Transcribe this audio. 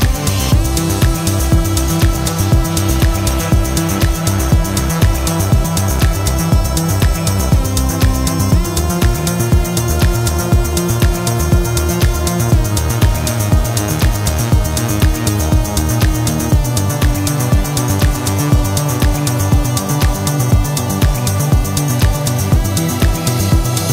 (no speech)